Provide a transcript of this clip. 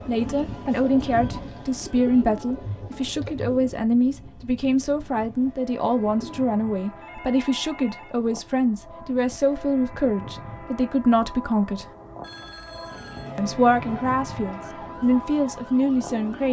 Later, when Odin carried the spear in battle, if he shook it over his enemies they became so frightened that they all wanted to run away, but if he shook it over his friends they were so filled with courage that they could not be conquered. Work in grass fields and in fields of newly sown grain